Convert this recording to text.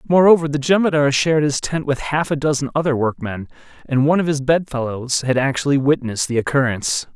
Moreover, the Jem'Hadar shared his tent with 6 other workmen, and one of his bedfellows had actually witnessed the occurrence.